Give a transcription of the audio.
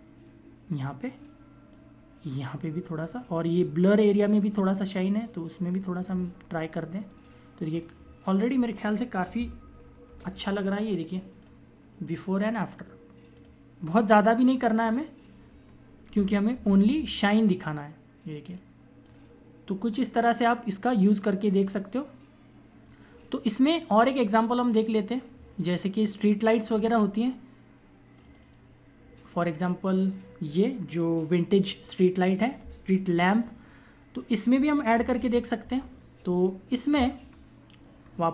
यहाँ पे भी थोड़ा सा, और ये ब्लर एरिया में भी थोड़ा सा शाइन है तो उसमें भी थोड़ा सा हम ट्राई कर दें। तो ये ऑलरेडी मेरे ख्याल से काफ़ी अच्छा लग रहा है। ये देखिए बिफोर एंड आफ्टर, बहुत ज़्यादा भी नहीं करना है हमें क्योंकि हमें ओनली शाइन दिखाना है। ये देखिए, तो कुछ इस तरह से आप इसका यूज़ करके देख सकते हो। तो इसमें और एक एग्जांपल हम देख लेते हैं, जैसे कि स्ट्रीट लाइट्स वगैरह होती हैं। फॉर एग्जांपल ये जो विंटेज स्ट्रीट लाइट है, स्ट्रीट लैम्प, तो इसमें भी हम ऐड करके देख सकते हैं। तो इसमें